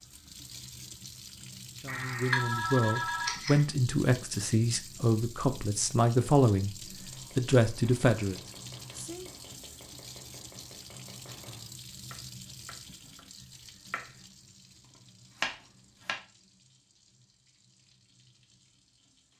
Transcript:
Charming women in the world went into ecstasies over couplets like the following, addressed to the Federate.